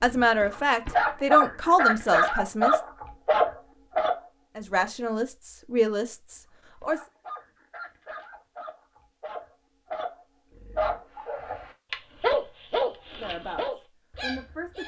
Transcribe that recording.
As a matter of fact, they don't call themselves pessimists. As rationalists, realists, or... thereabouts. When the first